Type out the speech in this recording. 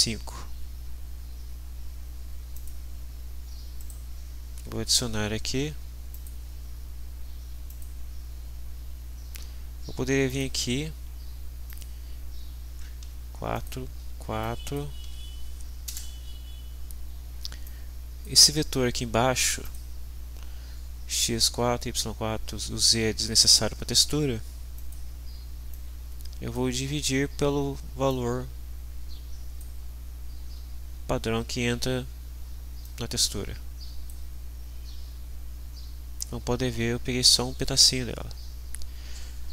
5. Vou adicionar aqui. Eu poderia vir aqui 4, 4. Esse vetor aqui embaixo, x4, y4, o z é desnecessário para a textura. Eu vou dividir pelo valor padrão que entra na textura. Como podem ver, eu peguei só um pedacinho dela.